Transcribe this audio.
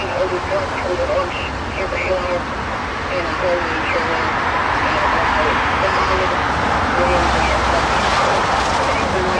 (no speech)